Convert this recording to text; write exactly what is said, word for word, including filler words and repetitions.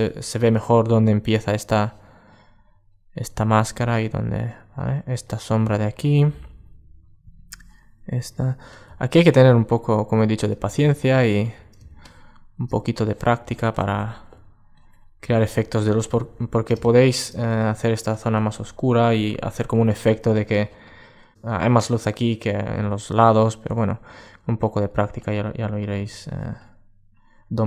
Se ve mejor dónde empieza esta, esta máscara y dónde, ¿vale? Esta sombra de aquí. Esta. Aquí hay que tener un poco, como he dicho, de paciencia y un poquito de práctica para crear efectos de luz, por, porque podéis eh, hacer esta zona más oscura y hacer como un efecto de que ah, hay más luz aquí que en los lados, pero bueno, un poco de práctica ya, ya lo iréis eh,